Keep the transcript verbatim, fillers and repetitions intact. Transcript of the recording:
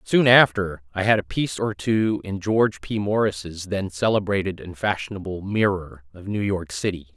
Soon after, I had a piece or two in George P. Morris's then celebrated and fashionable Mirror of New York City.